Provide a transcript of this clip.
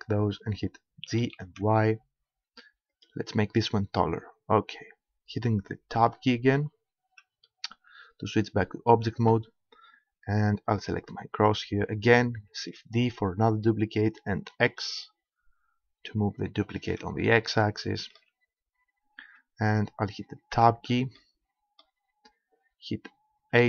those and hit Z and Y. Let's make this one taller. Okay, hitting the tab key again to switch back to object mode, and I'll select my cross here again, Shift D for another duplicate, and X to move the duplicate on the X-axis, and I'll hit the tab key, hit A